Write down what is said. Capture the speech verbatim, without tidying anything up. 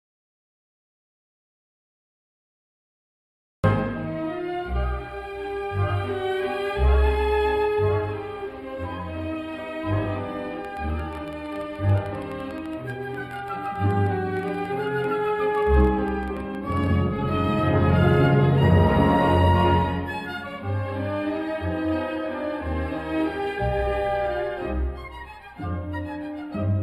(no speech)